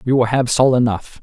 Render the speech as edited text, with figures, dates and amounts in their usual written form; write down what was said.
we will have salt enough.